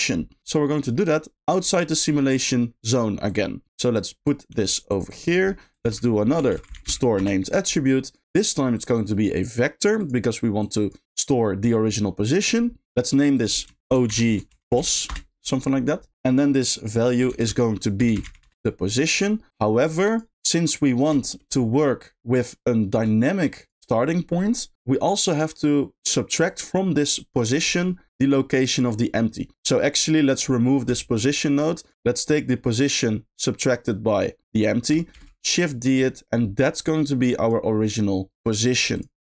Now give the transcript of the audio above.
So we're going to do that outside the simulation zone again. So let's put this over here. Let's do another store named attribute. This time it's going to be a vector because we want to store the original position. Let's name this OG pos, something like that. And then this value is going to be the position. However, since we want to work with a dynamic starting point, we also have to subtract from this position the location of the empty. So actually, let's remove this position node. Let's take the position subtracted by the empty, Shift D it, and that's going to be our original position.